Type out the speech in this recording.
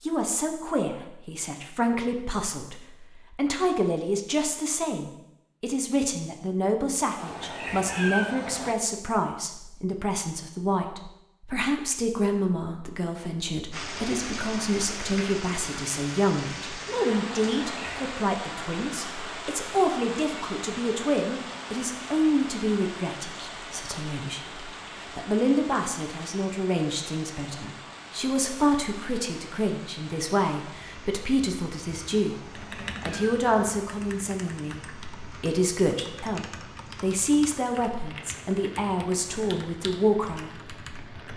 "You are so queer," he said, frankly puzzled. "And Tiger Lily is just the same. It is written that the noble savage must never express surprise in the presence of the white." "Perhaps, dear Grandmamma," the girl ventured, "it is because Miss Octavia Bassett is so young." "No, indeed," replied the twins. "It's awfully difficult to be a twin." "It is only to be regretted," said her ladyship, "that Belinda Bassett has not arranged things better. She was far too pretty to cringe in this way, but Peter thought it his due, and he would answer condescendingly, 'It is good.' Oh." They seized their weapons, and the air was torn with the war cry.